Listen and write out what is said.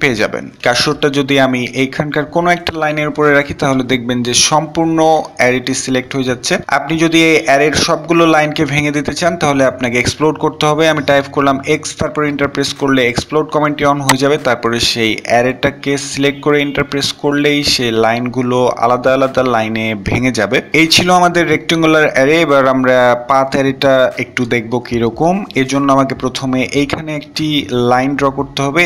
পেয়ে যাবেন। কার্সরটা যদি আমি এইখানকার কোনো একটা লাইনের উপরে রাখি তাহলে দেখবেন যে সম্পূর্ণ অ্যারেটি সিলেক্ট হয়ে যাচ্ছে। আপনি যদি এই অ্যারের সবগুলো লাইনকে ভেঙে দিতে চান তাহলে আপনাকে এক্সপ্লোড করতে হবে। আমি টাইপ করলাম X, তারপর এন্টার প্রেস করলে এক্সপ্লোড কমান্ডটি অন হয়ে যাবে। তারপরে সেই অ্যারেটাকে সিলেক্ট করে এন্টার প্রেস করলেই সেই লাইনগুলো আলাদা আলাদা লাইনে ভেঙে যাবে। এই ছিল আমাদের রেক্টেঙ্গুলার অ্যারে। এবার আমরা পাথ অ্যারেটা একটু দেখব কিরকম। এর জন্য আমাকে প্রথমে এইখানে একটি লাইন ড্র করতে হবে।